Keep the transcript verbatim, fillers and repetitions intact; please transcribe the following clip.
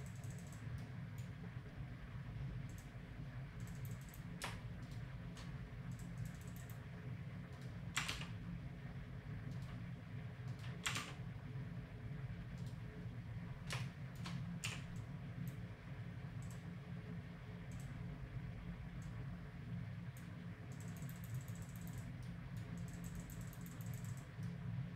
(no speech)